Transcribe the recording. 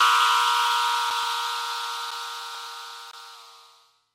(no speech)